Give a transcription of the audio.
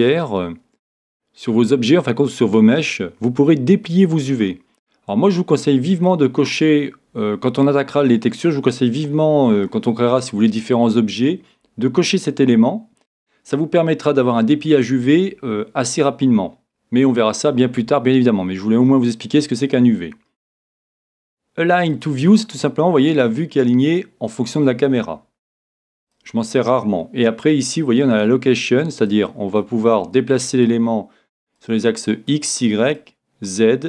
sur vos objets, enfin sur vos mèches, vous pourrez déplier vos UV. Alors moi je vous conseille vivement de cocher, quand on attaquera les textures, je vous conseille vivement, quand on créera si vous voulez différents objets, de cocher cet élément. Ça vous permettra d'avoir un dépliage UV assez rapidement. Mais on verra ça bien plus tard bien évidemment, mais je voulais au moins vous expliquer ce que c'est qu'un UV. Align to view, c'est tout simplement, vous voyez, la vue qui est alignée en fonction de la caméra. Je m'en sers rarement. Et après ici, vous voyez, on a la location, c'est-à-dire on va pouvoir déplacer l'élément sur les axes X, Y, Z,